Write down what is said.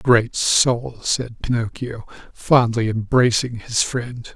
"Great soul," said Pinocchio, fondly embracing his friend.